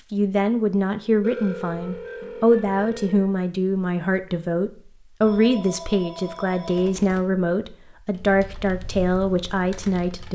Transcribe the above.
You then would not hear written find, O thou to whom I do my heart devote. O read this page of glad days now remote, A dark, dark tale which I to night